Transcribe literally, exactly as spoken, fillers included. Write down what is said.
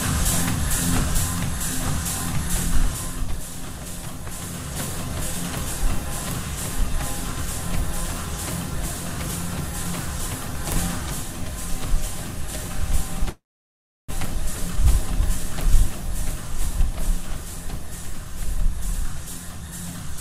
(no speech)